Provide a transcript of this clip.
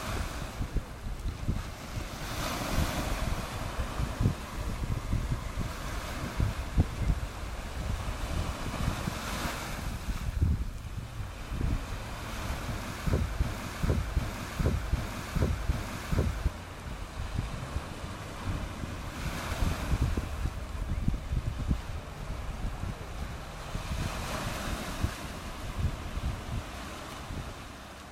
(no speech)